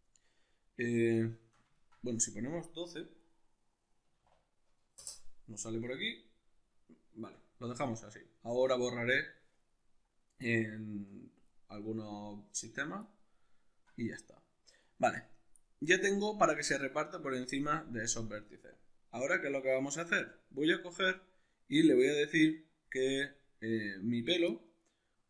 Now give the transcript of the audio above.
Bueno, si ponemos 12, nos sale por aquí. Vale, lo dejamos así. Ahora borraré en algunos sistemas y ya está. Vale, ya tengo para que se reparta por encima de esos vértices. Ahora, ¿qué es lo que vamos a hacer? Voy a coger y le voy a decir que mi pelo